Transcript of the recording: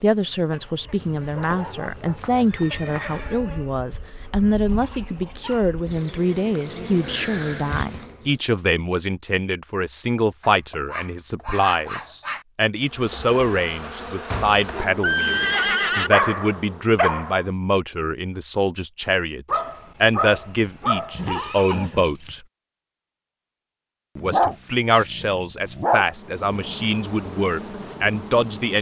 The other servants were speaking of their master, and saying to each other how ill he was, and that unless he could be cured within 3 days, he would surely die. Each of them was intended for a single fighter and his supplies, and each was so arranged with side paddle wheels that it would be driven by the motor in the soldier's chariot, and thus give each his own boat. Was to fling our shells as fast as our machines would work, and dodge the